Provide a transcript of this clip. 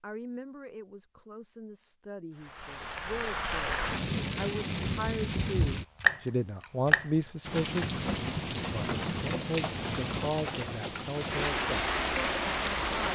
I remember it was close in the study, he said. Very close. I was tired too. She did not want to be suspicious, but what was the cause of that telltale crack?